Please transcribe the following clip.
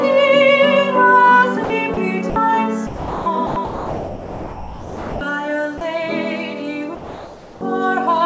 (no speech)